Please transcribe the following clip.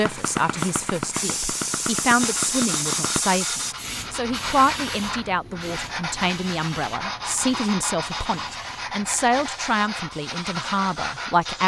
surface after his first dip, he found that swimming would not save him. So he quietly emptied out the water contained in the umbrella, seated himself upon it, and sailed triumphantly into the harbour like